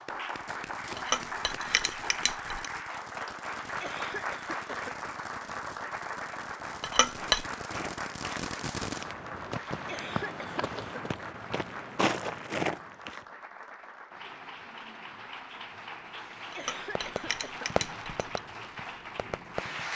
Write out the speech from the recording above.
(no speech)